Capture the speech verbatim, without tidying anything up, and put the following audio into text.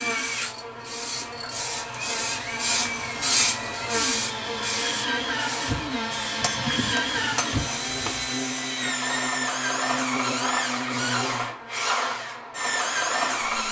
(no speech)